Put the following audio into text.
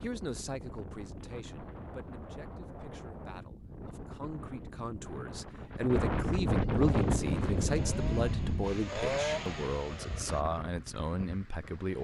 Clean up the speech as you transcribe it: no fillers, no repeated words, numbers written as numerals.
Here is no psychical presentation, but an objective picture of battle, of concrete contours, and with a cleaving brilliancy that excites the blood to boiling pitch. The world it saw in its own impeccably